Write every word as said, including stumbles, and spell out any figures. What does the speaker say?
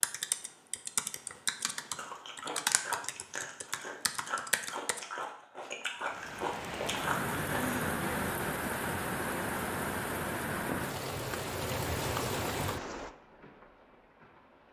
(no speech)